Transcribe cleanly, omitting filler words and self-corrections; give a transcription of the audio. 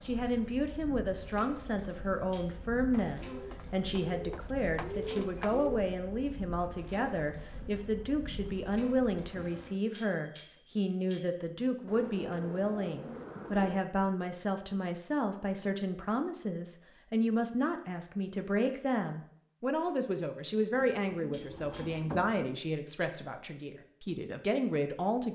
She had imbued him with a strong sense of her own firmness, and she had declared that she would go away and leave him altogether if the Duke should be unwilling to receive her. He knew that the Duke would be unwilling. "But I have bound myself to myself by certain promises, and you must not ask me to break them." When all this was over she was very angry with herself for the anxiety she had expressed about Tregear. Of getting rid altogether